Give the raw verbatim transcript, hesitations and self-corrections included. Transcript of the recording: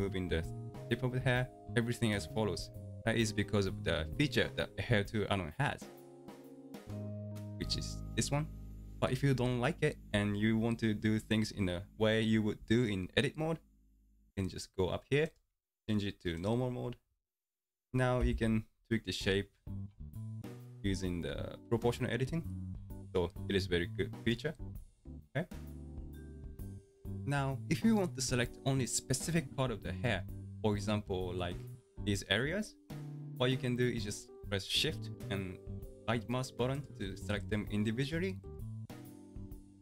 moving the tip of the hair, everything as follows. That is because of the feature that Hair two add-on has, which is this one. But if you don't like it and you want to do things in a way you would do in edit mode, you can just go up here, change it to normal mode. Now you can tweak the shape using the proportional editing. So it is a very good feature. Okay. Now, if you want to select only specific part of the hair, for example, like these areas, what you can do is just press Shift and right mouse button to select them individually.